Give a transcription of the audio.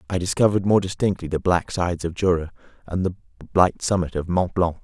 I discovered more distinctly the black sides of Jura and the blight summit of Mont Blanc.